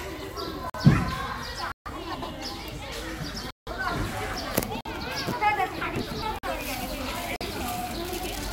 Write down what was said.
(no speech)